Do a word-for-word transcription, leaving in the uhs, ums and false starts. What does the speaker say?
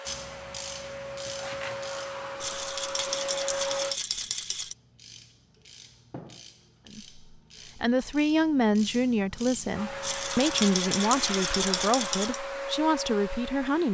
And the three young men drew near to listen. Matron doesn't want to repeat her girlhood. She wants to repeat her honeymoon.